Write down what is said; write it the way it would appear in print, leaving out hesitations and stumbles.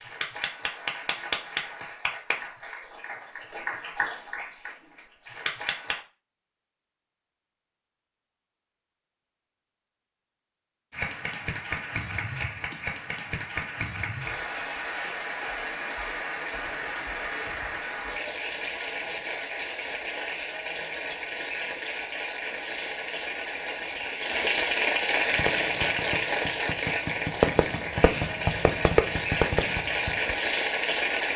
(no speech)